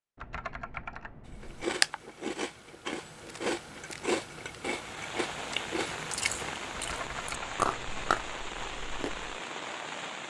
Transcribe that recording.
(no speech)